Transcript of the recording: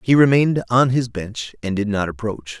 He remained on his bench and did not approach.